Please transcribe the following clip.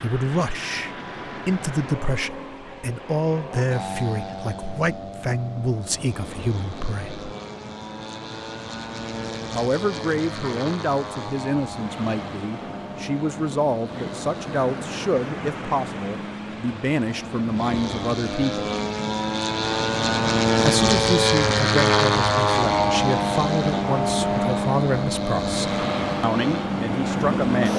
They would rush into the depression in all their fury like white-fanged wolves eager for human prey. However grave her own doubts of his innocence might be, she was resolved that such doubts should, if possible, be banished from the minds of other people. As soon as Lucy had read she had followed at once with her father and Miss Pross, counting, and he struck a match